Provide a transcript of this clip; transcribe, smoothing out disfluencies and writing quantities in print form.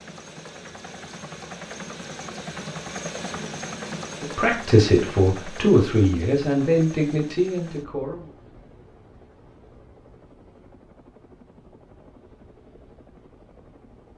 Practice it for 2 or 3 years, and then dignity and decorum.